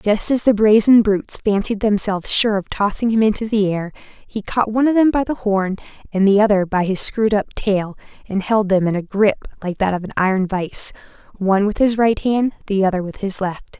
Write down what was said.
Just as the brazen brutes fancied themselves sure of tossing him into the air, he caught one of them by the horn and the other by his screwed-up tail and held them in a grip like that of an iron vice, one with his right hand, the other with his left.